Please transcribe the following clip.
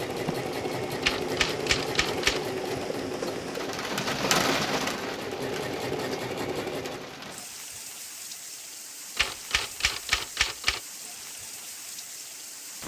(no speech)